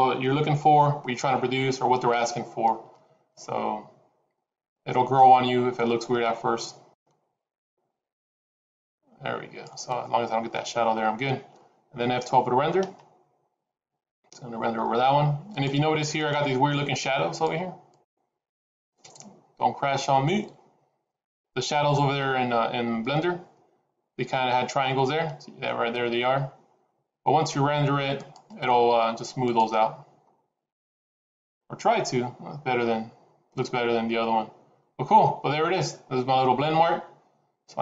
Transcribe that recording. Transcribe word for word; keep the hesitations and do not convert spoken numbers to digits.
what you're looking for, what you're trying to produce, or what they're asking for. So it'll grow on you if it looks weird at first. There we go. So as long as I don't get that shadow there, I'm good. And then F twelve to render. It's going to render over that one. And if you notice here, I got these weird looking shadows over here. Don't crash on me. The shadows over there in, uh, in Blender, they kind of had triangles there. See that right there they are. But once you render it, it'll uh, just smooth those out. Or try to. That's better than, looks better than the other one. But cool. But there it is. This is my little blend mark.